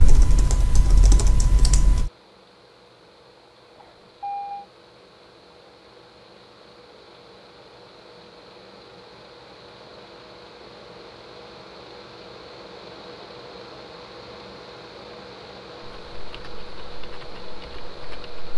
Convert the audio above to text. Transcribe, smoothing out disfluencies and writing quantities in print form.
(no speech)